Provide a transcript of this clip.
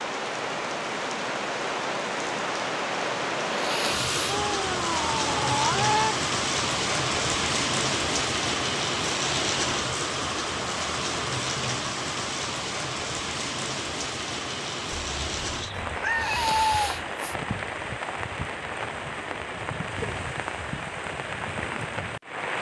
(no speech)